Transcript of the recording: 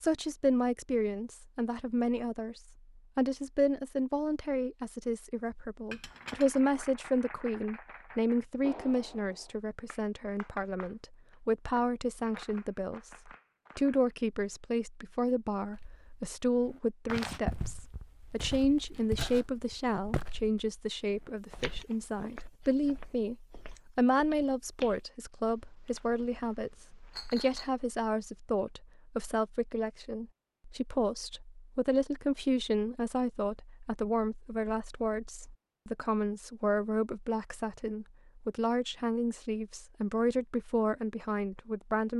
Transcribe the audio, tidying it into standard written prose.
Such has been my experience, and that of many others, and it has been as involuntary as it is irreparable. It was a message from the Queen, naming 3 commissioners to represent her in Parliament, with power to sanction the bills. 2 doorkeepers placed before the bar a stool with 3 steps. A change in the shape of the shell changes the shape of the fish inside. Believe me, a man may love sport, his club, his worldly habits, and yet have his hours of thought, of self-recollection. She paused, with a little confusion, as I thought, at the warmth of her last words. The Commons wore a robe of black satin, with large hanging sleeves, embroidered before and behind with random